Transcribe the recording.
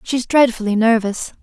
She's dreadfully nervous.